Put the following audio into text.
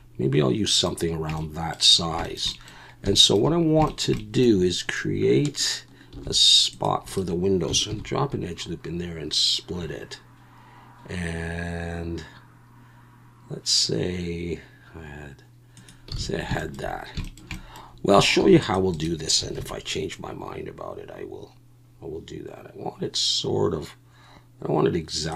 Maybe I'll use something around that size. And so what I want to do is create a spot for the window. So drop an edge loop in there and split it. And let's say I had that. Well, I'll show you how we'll do this, and if I change my mind about it, I will do that. I want it sort of, I don't want it exactly